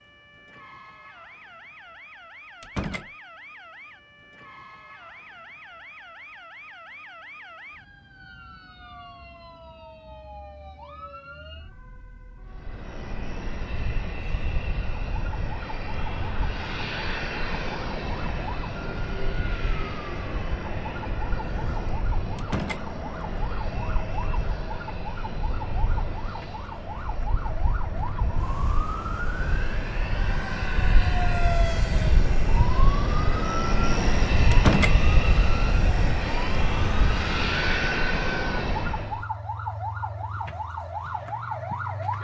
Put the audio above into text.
(no speech)